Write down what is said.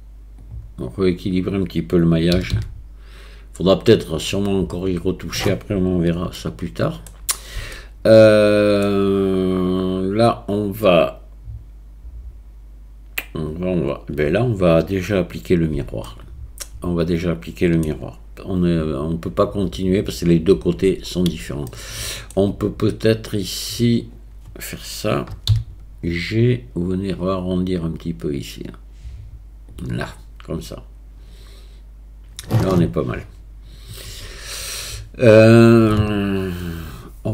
On rééquilibre un petit peu le maillage. Faudra peut-être sûrement encore y retoucher, après on verra ça plus tard. Là on va déjà appliquer le miroir. On ne peut pas continuer parce que les deux côtés sont différents. On peut peut-être ici faire ça. Vous venez arrondir un petit peu ici. Là, comme ça. Là on est pas mal.